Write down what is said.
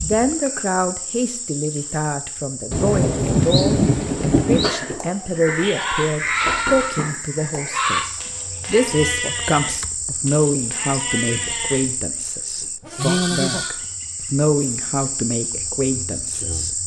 Then the crowd hastily retired from the drawing-room door, at which the emperor reappeared, talking to the hostess. "This is what comes of knowing how to make acquaintances," thought Berg. "Knowing how to make acquaintances."